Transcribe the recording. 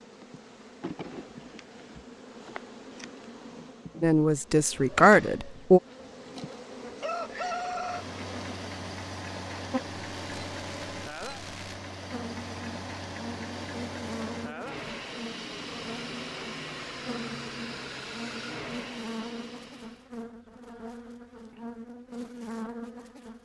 and was disregarded.